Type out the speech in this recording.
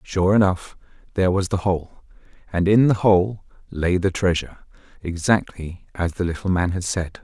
Sure enough, there was the hole, and in the hole lay the treasure, exactly as the little man had said.